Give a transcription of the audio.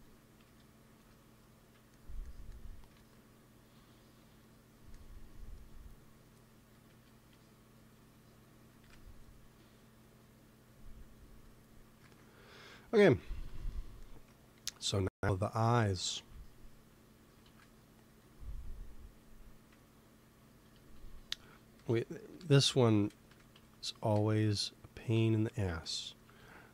Okay, so now the eyes. This one is always a pain in the ass.